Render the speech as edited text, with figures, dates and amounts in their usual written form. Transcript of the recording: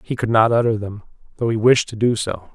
He could not utter them, though he wished to do so.